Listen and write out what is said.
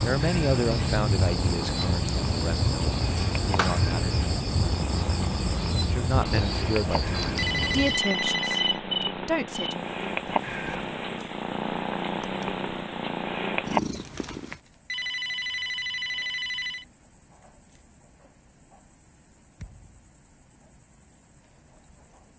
There are many other unfounded ideas current on the rest of the our pattern. Which have not been obscured by time. Dear Tertius, don't sit.